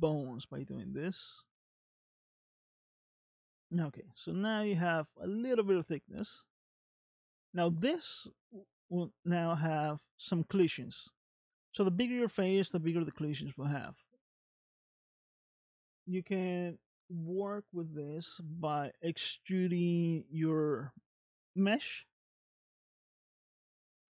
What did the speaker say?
bones by doing this. Okay, so now you have a little bit of thickness. Now this will now have some collisions. So the bigger your face, the bigger the collisions will have. You can work with this by extruding your mesh.